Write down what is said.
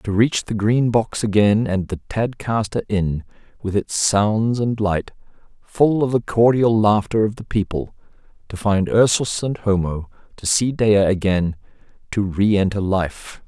to reach the green box again and the Tadcaster Inn, with its sounds and light, full of the cordial laughter of the people, to find Ursus and Homo, to see Dea again, to re-enter life.